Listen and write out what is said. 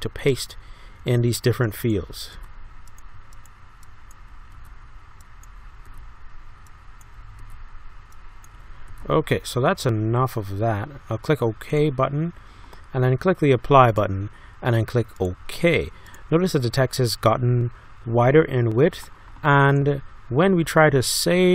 to paste in these different fields. Okay, so that's enough of that. I'll click OK button, and then click the Apply button, and then click OK. Notice that the text has gotten wider in width, and when we try to save